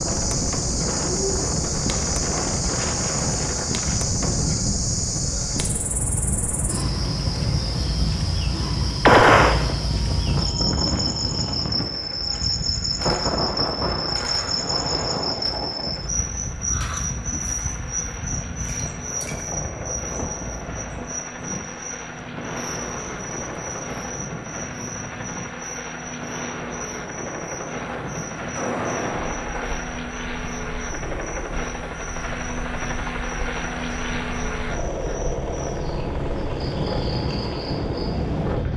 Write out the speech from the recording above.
(no speech)